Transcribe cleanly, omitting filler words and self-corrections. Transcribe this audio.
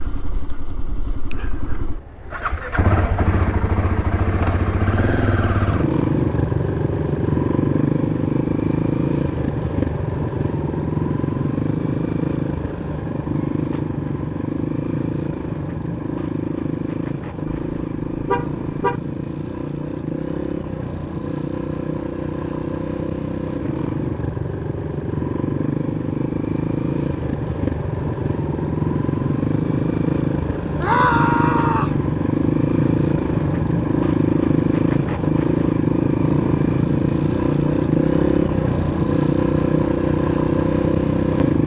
(no speech)